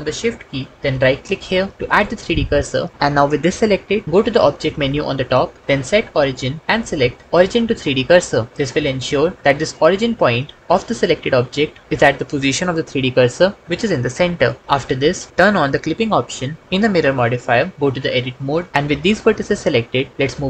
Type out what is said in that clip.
the shift key, then right click here to add the 3D cursor, and now with this selected, go to the object menu on the top, then set origin and select origin to 3D cursor. This will ensure that this origin point of the selected object is at the position of the 3D cursor, which is in the center. After this, turn on the clipping option in the mirror modifier, go to the edit mode, and with these vertices selected, let's move